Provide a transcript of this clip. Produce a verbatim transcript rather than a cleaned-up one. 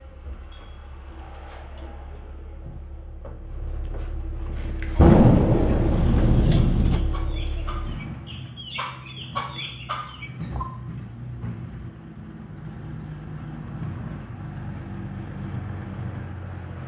(no speech)